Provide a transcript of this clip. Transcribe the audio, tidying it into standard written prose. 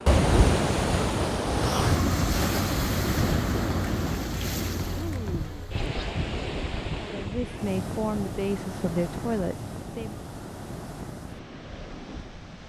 This may form the basis of their toilet.